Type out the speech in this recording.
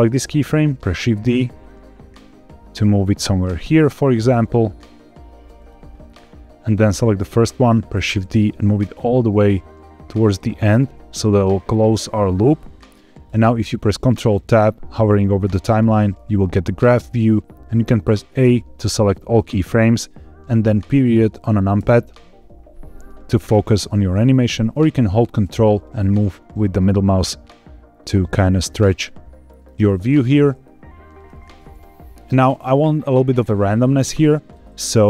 Select this keyframe, press Shift D to move it somewhere here, for example. And then select the first one, press Shift D and move it all the way towards the end, so that will close our loop. And now if you press Ctrl Tab, hovering over the timeline, you will get the graph view, and you can press A to select all keyframes, and then period on a numpad to focus on your animation, or you can hold Ctrl and move with the middle mouse to kind of stretch your view here. Now I want a little bit of a randomness here, so